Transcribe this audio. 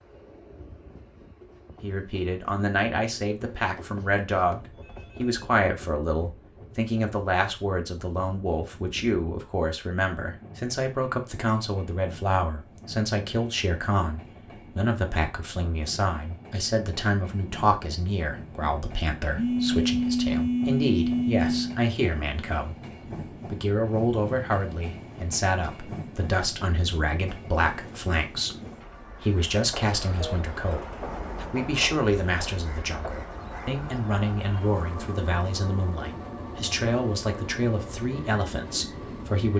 he repeated. "On the night I saved the pack from Red Dog." He was quiet for a little, thinking of the last words of the Lone Wolf, which you, of course, remember. "Since I broke up the council with the Red Flower, since I killed Shere Khan, none of the pack could fling me aside." "I said the time of new talk is near," growled the panther, switching his tail. "Indeed, yes, I hear, man cub." Bagheera rolled over hurriedly and sat up, the dust on his ragged black flanks. He was just casting his winter coat. "We be surely the masters of the jungle," and running and roaring through the valleys in the moonlight. His trail was like the trail of 3 elephants, for he would